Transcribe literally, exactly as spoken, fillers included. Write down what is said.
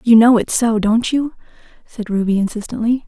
You know it's so, don't you?" said Ruby insistently.